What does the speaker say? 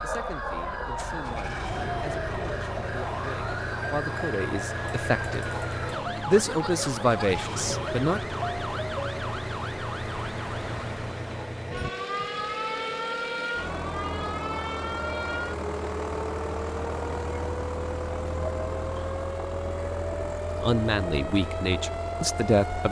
The second theme in C1 has a while the coda is effective. This opus is vivacious, but not unmanly, weak nature. It's the death of